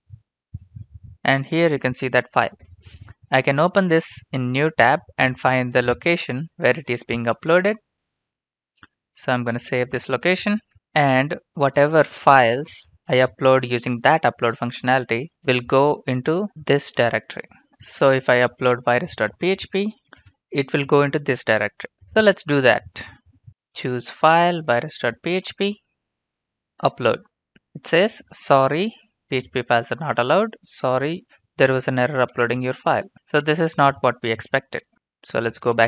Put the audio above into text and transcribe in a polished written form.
and here you can see that file. I can open this in new tab and find the location where it is being uploaded. So I'm going to save this location, and whatever files I upload using that upload functionality will go into this directory. So if I upload virus.php, it will go into this directory. So let's do that. Choose file, virus.php, upload. It says, sorry, PHP files are not allowed. Sorry, there was an error uploading your file. So this is not what we expected. So let's go back